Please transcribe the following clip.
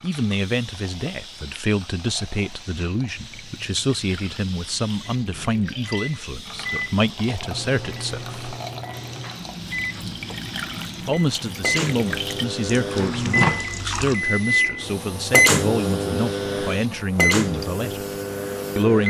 Even the event of his death had failed to dissipate the delusion, which associated him with some undefined evil influence that might yet assert itself. Almost at the same moment, Mrs. Eyrecourt's maid disturbed her mistress over the second volume of the novel by entering the room with a letter. Lowering